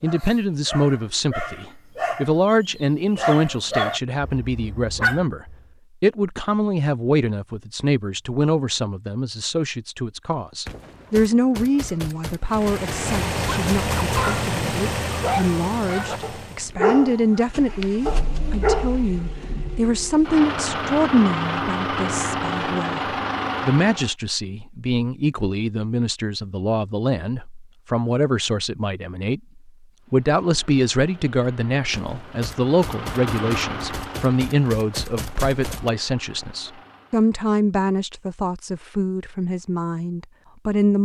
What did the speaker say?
Independent of this motive of sympathy, if a large and influential state should happen to be the aggressing member, it would commonly have weight enough with its neighbors to win over some of them as associates to its cause. There is no reason why the power of sight should not be cultivated, enlarged, expanded indefinitely. I tell you, there is something extraordinary about this spell. The magistracy, being equally the ministers of the law of the land, from whatever source it might emanate, would doubtless be as ready to guard the national as the local regulations from the inroads of private licentiousness. Sometime banished the thoughts of food from his mind, but in the